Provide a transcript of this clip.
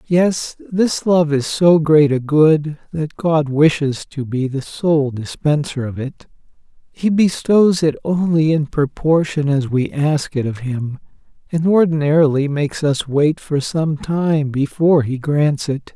Yes, this love is so great a good that God wishes to be the sole dispenser of it. He bestows it only in proportion as we ask it of him, and ordinarily makes us wait for some time before he grants it.